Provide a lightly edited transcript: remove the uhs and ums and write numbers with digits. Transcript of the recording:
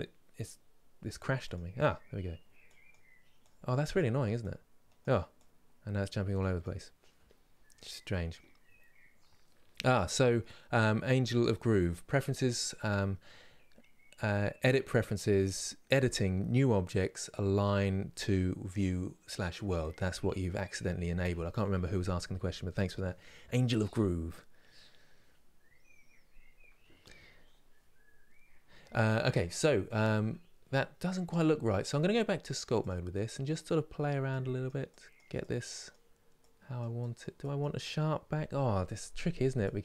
It's crashed on me. Ah, there we go. Oh, that's really annoying, isn't it? Oh, and now it's jumping all over the place. Strange. Ah, so Angel of Groove. Preferences, edit preferences, editing new objects, align to view/world. That's what you've accidentally enabled. I can't remember who was asking the question, but thanks for that. Angel of Groove. Okay, so that doesn't quite look right. So I'm going to go back to sculpt mode with this and just sort of play around a little bit. Get this how I want it. Do I want a sharp back? Oh, this is tricky, isn't it?